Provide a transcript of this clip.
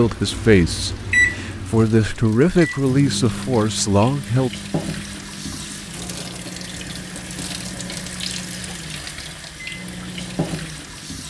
his face for the terrific release of force long held.